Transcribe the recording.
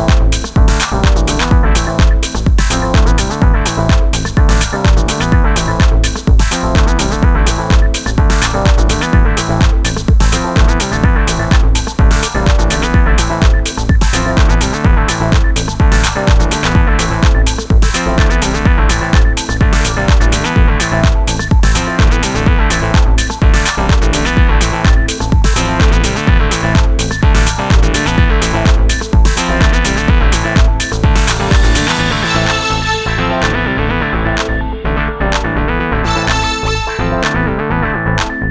(no speech)